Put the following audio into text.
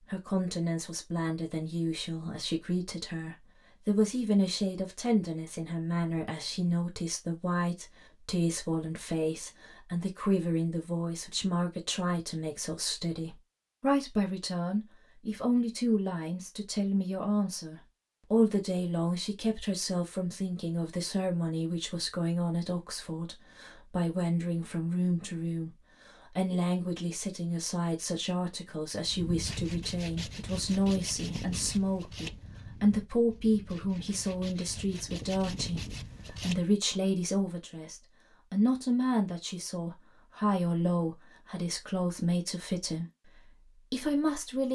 Her countenance was blander than usual as she greeted her. There was even a shade of tenderness in her manner as she noticed the white, tear-swollen face and the quiver in the voice which Margaret tried to make so steady. "Write by return, if only 2 lines, to tell me your answer." All the day long she kept herself from thinking of the ceremony which was going on at Oxford, by wandering from room to room, and languidly setting aside such articles as she wished to retain. It was noisy and smoky, and the poor people whom he saw in the streets were dirty, and the rich ladies overdressed, and not a man that she saw, high or low, had his clothes made to fit him. "If I must really